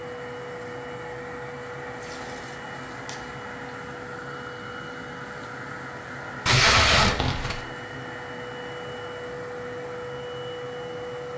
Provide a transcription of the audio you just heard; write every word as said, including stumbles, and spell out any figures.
(no speech)